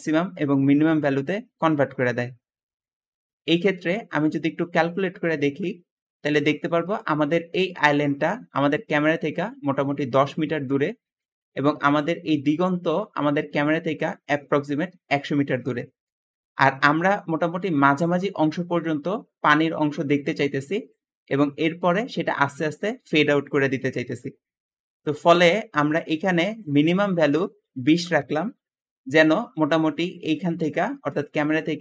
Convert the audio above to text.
Maximum এবং minimum ভ্যালুতে convert করে দেয়। এই ক্ষেত্রে আমি যদি একটু ক্যালকুলেট করে দেখি তাহলে দেখতে পারবো আমাদের এই আইল্যান্ডটা আমাদের ক্যামেরা থেকে মোটামুটি 10 মিটার দূরে এবং আমাদের এই দিগন্ত আমাদের ক্যামেরা থেকে অ্যাপ্রক্সিমেট 100 মিটার দূরে। আর আমরা মোটামুটি মাঝামাঝি অংশ পর্যন্ত পানির অংশ দেখতে চাইতেছি এবং এরপরে সেটা আস্তে আস্তে ফেড আউট করে দিতে চাইতেছি। তো ফলে আমরা এখানে মিনিমাম ভ্যালু 20 রাখলাম, যেন মোটামুটি এইখান থেকে অর্থাৎ ক্যামেরা থেকে